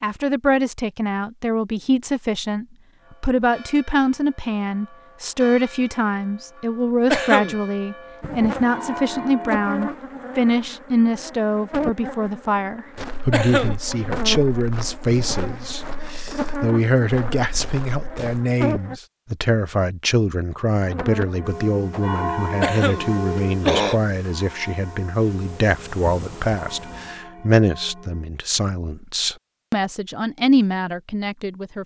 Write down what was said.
After the bread is taken out, there will be heat sufficient. Put about 2 pounds in a pan, stir it a few times. It will roast gradually, and if not sufficiently brown, finish in the stove or before the fire. Couldn't even see her children's faces, though we heard her gasping out their names. The terrified children cried bitterly, but the old woman, who had hitherto remained as quiet as if she had been wholly deaf to all that passed, menaced them into silence. Message on any matter connected with her